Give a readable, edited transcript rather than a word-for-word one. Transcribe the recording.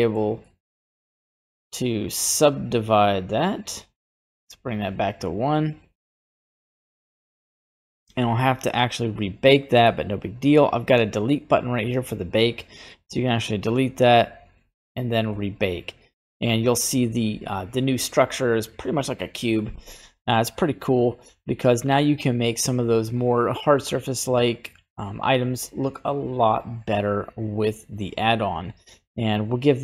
able to subdivide that. Let's bring that back to 1. And I'll have to actually rebake that, but no big deal. I've got a delete button right here for the bake. So you can actually delete that and then rebake. And you'll see the new structure is pretty much like a cube. It's pretty cool because now you can make some of those more hard surface-like items look a lot better with the add-on. And we'll give